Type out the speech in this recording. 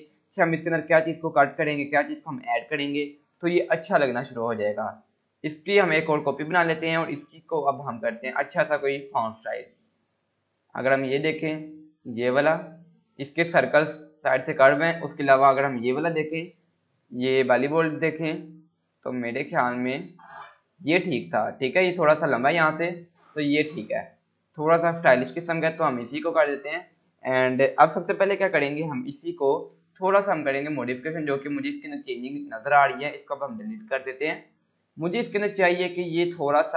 कि हम इसके अंदर क्या चीज़ को कट करेंगे, क्या चीज़ को हम ऐड करेंगे, तो ये अच्छा लगना शुरू हो जाएगा। इसकी हम एक और कॉपी बना लेते हैं और इसकी को अब हम करते हैं अच्छा सा कोई फॉन्ट स्टाइल। अगर हम ये देखें, ये वाला, इसके सर्कल्स साइड से कर्व हैं। उसके अलावा अगर हम ये वाला देखें, ये वॉलीबॉल देखें, तो मेरे ख्याल में ये ठीक था। ठीक है, ये थोड़ा सा लंबा है यहाँ से, तो ये ठीक है, थोड़ा सा स्टाइलिश किस्म का, तो हम इसी को कर देते हैं। एंड अब सबसे पहले क्या करेंगे, हम इसी को थोड़ा सा हम करेंगे मॉडिफिकेशन, जो कि मुझे इसके अंदर चेंजिंग नज़र आ रही है, इसको अब हम डिलीट कर देते हैं। मुझे इसके अंदर चाहिए कि ये थोड़ा सा